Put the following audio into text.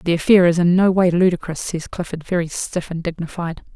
The affair is in no way ludicrous, says Clifford, very stiff and dignified.